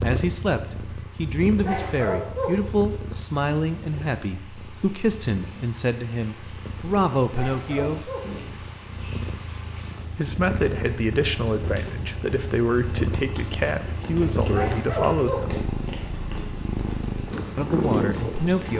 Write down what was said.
As he slept, he dreamed of his Fairy, beautiful, smiling, and happy, who kissed him and said to him, "Bravo, Pinocchio!" His method had the additional advantage that if they were to take a cab he was all ready to follow them. Out of the water, and Pinocchio